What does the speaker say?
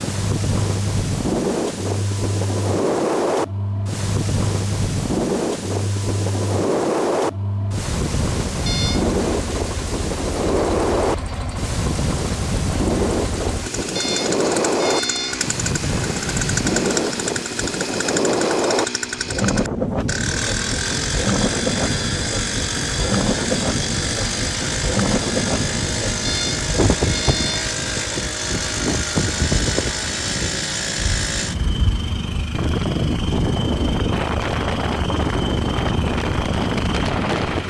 (no speech)